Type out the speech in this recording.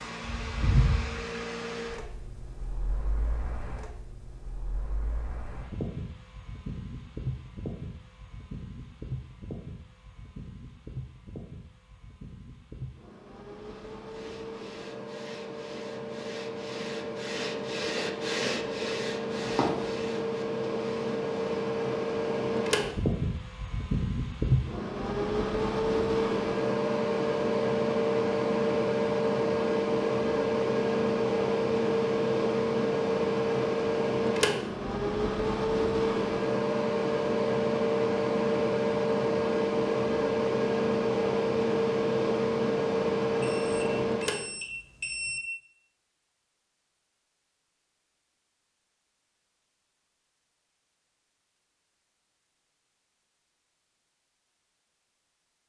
(no speech)